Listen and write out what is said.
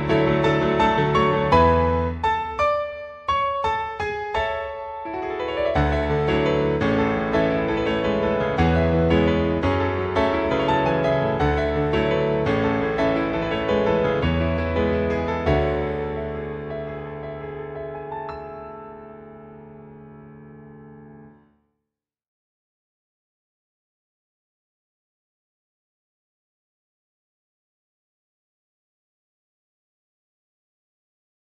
(no speech)